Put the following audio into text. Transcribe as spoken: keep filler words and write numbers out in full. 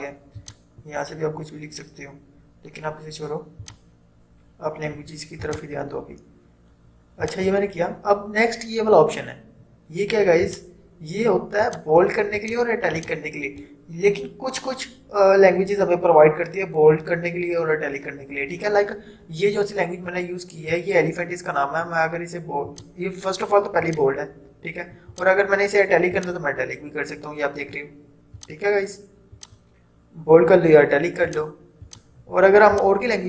है, यहाँ से भी आप कुछ भी लिख सकते हो, लेकिन आप इसे छोड़ो, आप लैंग्वेजेस की तरफ ही ध्यान दो अभी। अच्छा ये मैंने किया। अब नेक्स्ट ये वाला ऑप्शन है, ये क्या गाइस, ये होता है बोल्ड करने के लिए और इटैलिक करने के लिए, लेकिन कुछ कुछ लैंग्वेजेस हमें प्रोवाइड करती है बोल्ड करने के लिए और इटैलिक करने के लिए, ठीक है। लाइक ये जो सी लैंग्वेज मैंने यूज़ की है, ये एलिफेंट इसका नाम है। मैं अगर इसे बोल्ड, ये फर्स्ट ऑफ ऑल तो पहले बोल्ड है, ठीक है, और अगर मैंने इसे इटैलिक करना तो मैं इटैलिक भी कर सकता हूँ, ये आप देख रहे हो, ठीक है गाइस। बोल्ड कर लो या इटैलिक कर लो। और अगर हम और की लैंग्वेज